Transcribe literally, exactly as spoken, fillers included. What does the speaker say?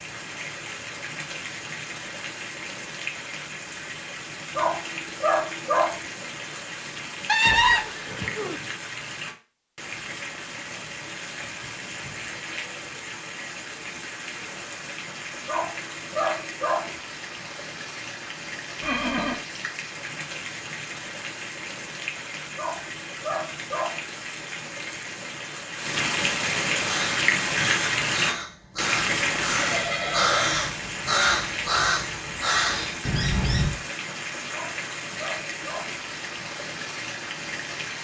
(no speech)